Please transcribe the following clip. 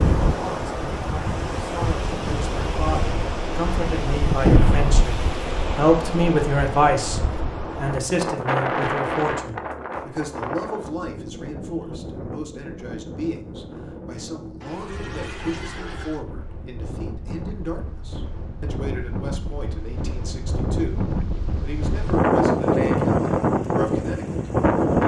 Comforted me by your friendship, helped me with your advice, and assisted me with your fortune. Because the love of life is reinforced in most energized beings by some longing that pushes them forward in defeat and in darkness. Situated in West Point in 1862, but he was never a resident of Connecticut or of Connecticut.